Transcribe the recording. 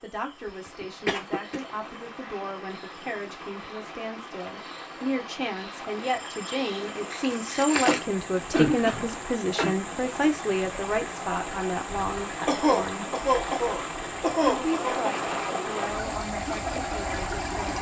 The doctor was stationed exactly opposite the door when her carriage came to a standstill. Mere chance, and yet to Jane it seemed so like him to have taken up his position precisely at the right spot on that long platform. A deep cry caught the duello on the hearts of both as it passed.